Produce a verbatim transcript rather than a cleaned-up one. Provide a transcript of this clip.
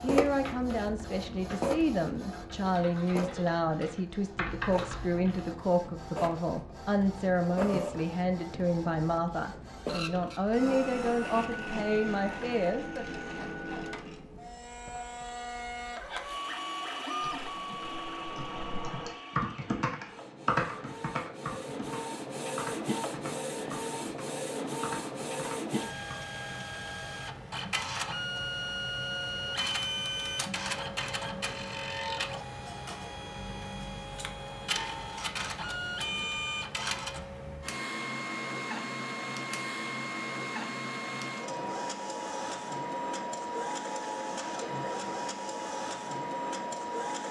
Here I come down specially to see them. Charlie mused aloud as he twisted the corkscrew into the cork of the bottle, unceremoniously handed to him by Martha. And not only they don't offer to pay my fares, but...